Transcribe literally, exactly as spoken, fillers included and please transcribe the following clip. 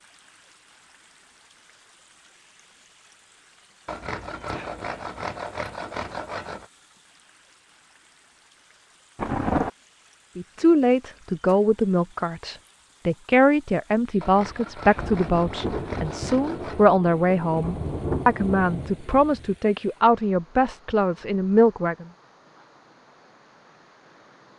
Be too late to go with the milk carts. They carried their empty baskets back to the boats and soon were on their way home. Like a man to promise to take you out in your best clothes in a milk wagon.